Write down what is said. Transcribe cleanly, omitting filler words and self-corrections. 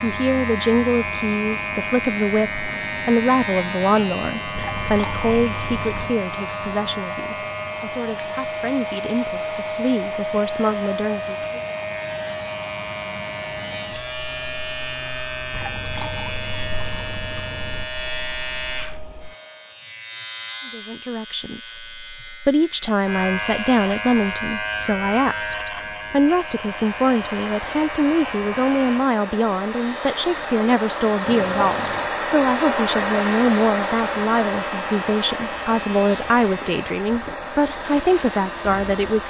You hear the jingle of keys, the flick of the whip, and the rattle of the lawnmower. A kind of cold, secret fear takes possession of you, a sort of half-frenzied impulse to flee before smug modernity takes. Different directions. But each time I am set down at Leamington, so I asked, and Rusticus informed me that Hampton Lucy was only a mile beyond, and that Shakespeare never stole deer at all. So I hope we shall hear no more of that libelous accusation. Possible that I was daydreaming, but I think the facts are that it was